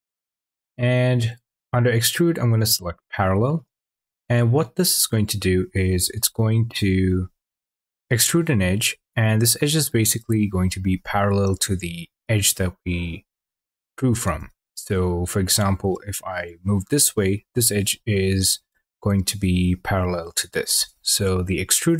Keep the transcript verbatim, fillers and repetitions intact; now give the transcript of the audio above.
And under extrude, I'm going to select parallel. And what this is going to do is it's going to extrude an edge, and this edge is basically going to be parallel to the edge that we drew from. So for example, if I move this way, this edge is going to be parallel to this. So the extrude